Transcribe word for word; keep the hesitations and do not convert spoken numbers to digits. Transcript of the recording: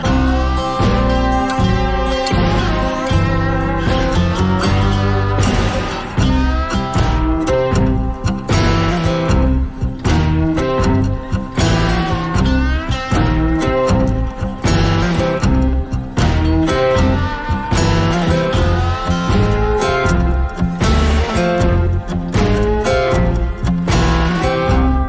(no speech)